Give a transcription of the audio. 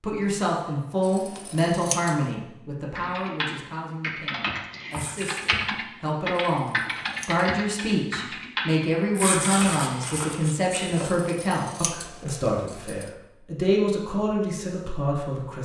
Put yourself in full mental harmony with the power which is causing the pain. Assist it. Help it along. Guard your speech. Make every word harmonized with the conception of perfect health. The start of the fair. A day was accordingly set apart for the Christmas